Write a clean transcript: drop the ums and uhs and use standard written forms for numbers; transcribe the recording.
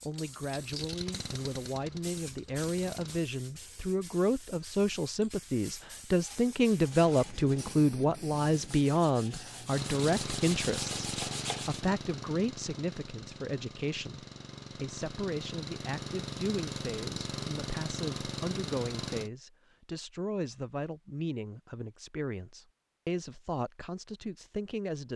Only gradually, and with a widening of the area of vision, through a growth of social sympathies, does thinking develop to include what lies beyond our direct interests, a fact of great significance for education, a separation of the active doing phase from the passive undergoing phase destroys the vital meaning of an experience. A phase of thought constitutes thinking as a